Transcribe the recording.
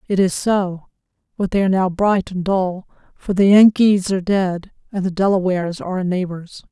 It is so, but they are now bright and dull, for the Yankees are dead, and the Delawares are our neighbors.